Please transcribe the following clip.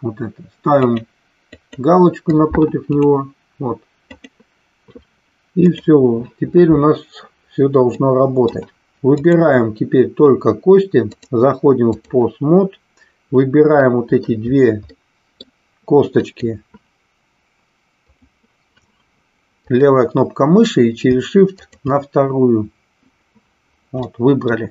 Вот это. Ставим галочку напротив него. Вот. И все. Теперь у нас все должно работать. Выбираем теперь только кости. Заходим в POS Mode. Выбираем вот эти две косточки. Левая кнопка мыши и через Shift на вторую. Вот, выбрали.